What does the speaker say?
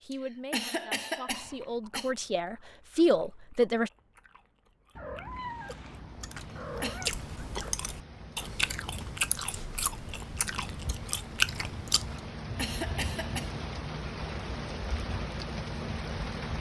He would make that foxy old courtier feel that there was...